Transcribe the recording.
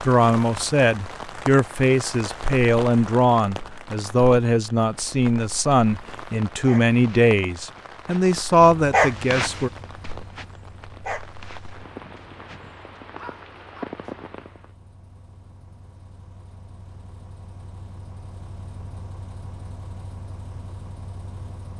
Geronimo said, "Your face is pale and drawn, as though it has not seen the sun in too many days." And they saw that the guests were